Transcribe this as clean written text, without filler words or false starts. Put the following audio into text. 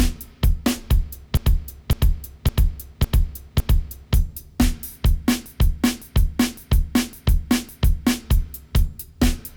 (no speech)